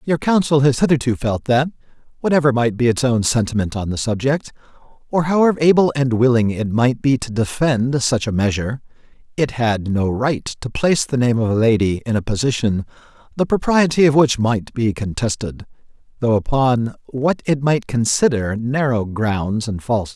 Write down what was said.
Your counsel has hitherto felt that, whatever might be its own sentiment on the subject, or however able and willing it might be to defend such a measure, it had no right to place the name of a lady in a position the propriety of which might be contested, though upon what it might consider narrow grounds and false